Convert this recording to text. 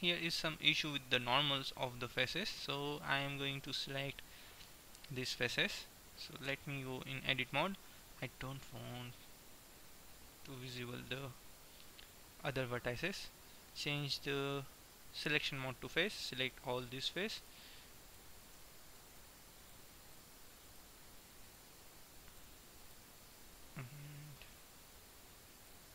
here is some issue with the normals of the faces, so I am going to select these faces. So let me go in edit mode. I don't want to visible the other vertices. Change the selection mode to face, select all this face,